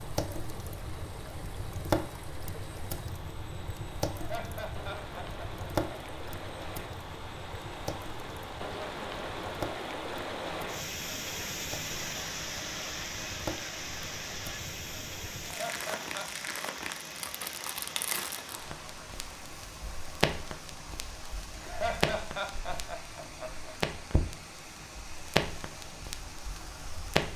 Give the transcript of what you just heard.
(no speech)